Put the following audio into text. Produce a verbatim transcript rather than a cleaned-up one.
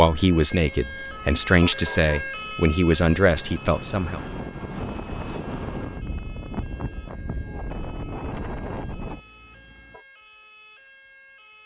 while he was naked, and strange to say, when he was undressed he felt somehow